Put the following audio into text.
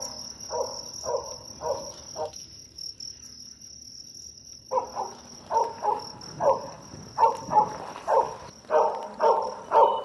(no speech)